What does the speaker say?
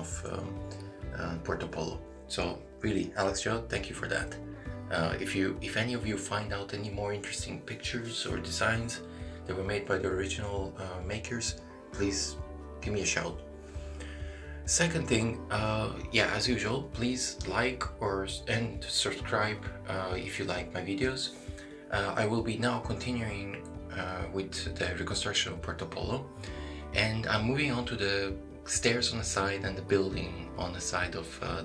Porto Polo. So really, Alex Joe, thank you for that. If any of you find out any more interesting pictures or designs that were made by the original makers, please give me a shout. Second thing, yeah, as usual, please like and subscribe if you like my videos. I will be now continuing with the reconstruction of Porto Polo, and I'm moving on to the stairs on the side and the building on the side of